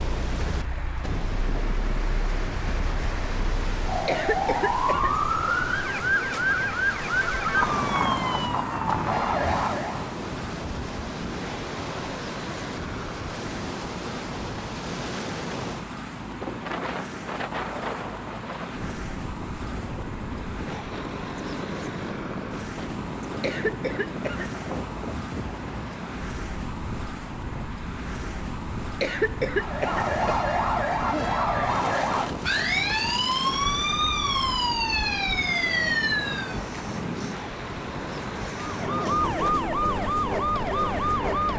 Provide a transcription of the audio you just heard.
(no speech)